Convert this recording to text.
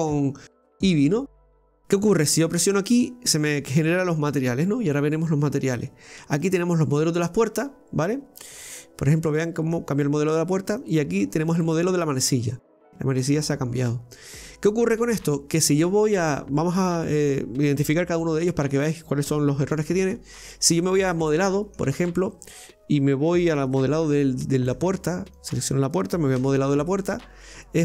con Eevee, ¿no? ¿Qué ocurre? Si yo presiono aquí, se me generan los materiales, ¿no? Y ahora veremos los materiales. Aquí tenemos los modelos de las puertas, ¿vale? Por ejemplo, vean cómo cambió el modelo de la puerta. Y aquí tenemos el modelo de la manecilla. La manecilla se ha cambiado. ¿Qué ocurre con esto? Que si yo voy a... Vamos a identificar cada uno de ellos para que veáis cuáles son los errores que tiene. Si yo me voy a modelado, por ejemplo, y me voy al modelado de la puerta, selecciono la puerta, me voy al modelado de la puerta, es